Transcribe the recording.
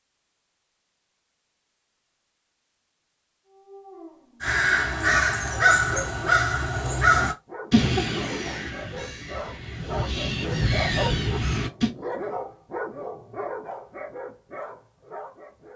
(no speech)